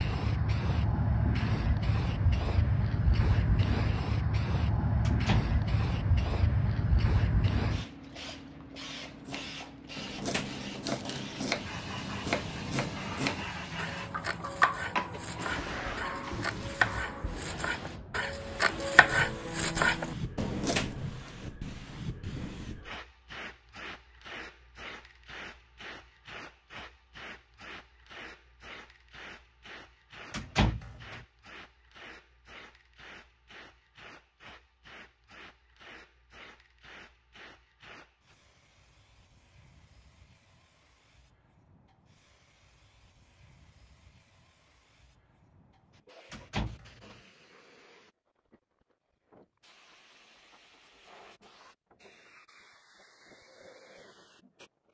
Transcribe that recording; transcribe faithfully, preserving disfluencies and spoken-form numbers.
(no speech)